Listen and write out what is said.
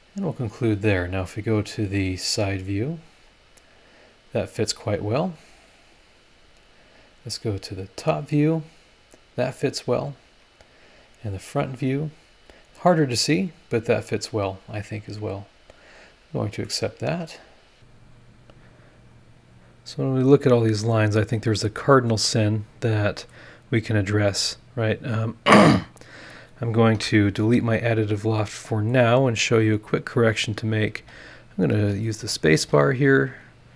And we'll conclude there. Now if we go to the side view, that fits quite well. Let's go to the top view. That fits well. And the front view, harder to see, but that fits well, I think, as well. I'm going to accept that. So when we look at all these lines, I think there's a cardinal sin that we can address, right? I'm going to delete my additive loft for now and show you a quick correction to make. I'm going to use the space bar here